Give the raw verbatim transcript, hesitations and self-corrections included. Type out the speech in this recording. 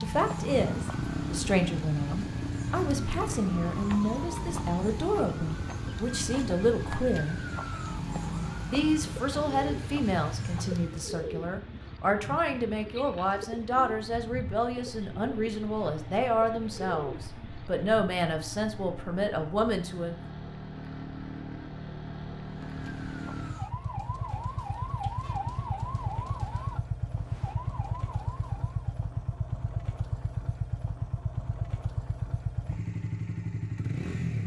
The fact is, the stranger went on, I was passing here and noticed this outer door open, which seemed a little queer. These frizzle-headed females, continued the circular, are trying to make your wives and daughters as rebellious and unreasonable as they are themselves. But no man of sense will permit a woman to... A